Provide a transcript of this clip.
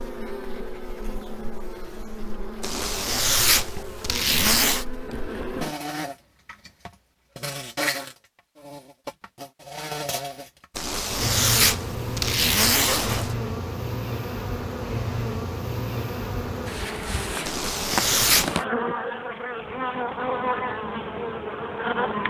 (no speech)